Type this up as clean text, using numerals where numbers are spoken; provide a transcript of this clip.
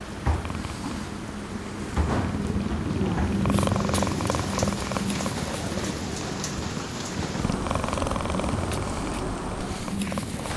(no speech)